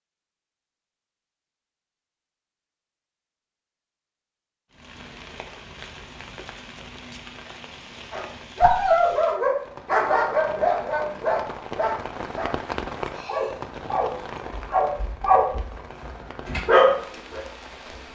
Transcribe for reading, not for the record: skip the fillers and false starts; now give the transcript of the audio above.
(no speech)